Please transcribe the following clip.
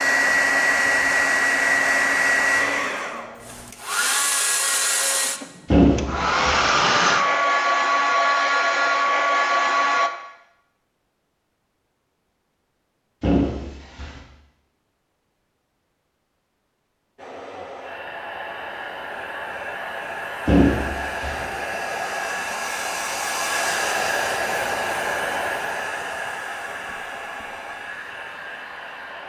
(no speech)